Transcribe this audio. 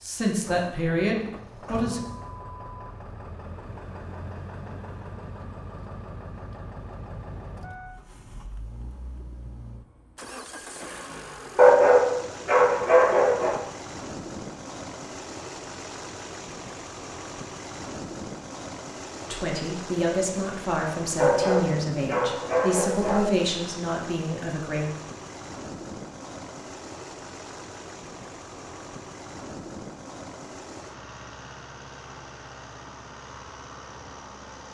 Since that period, what has... The youngest not far from 17 years of age, these simple ovations not being of a great...